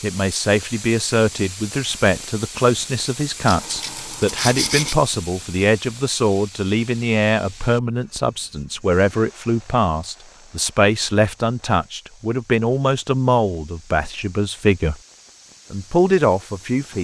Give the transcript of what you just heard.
It may safely be asserted with respect to the closeness of his cuts that had it been possible for the edge of the sword to leave in the air a permanent substance wherever it flew past, the space left untouched would have been almost a mould of Bathsheba's figure, and pulled it off a few feet